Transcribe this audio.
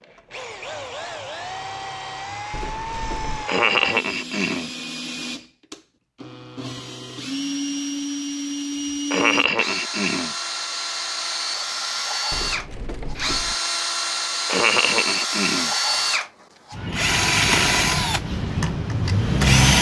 (no speech)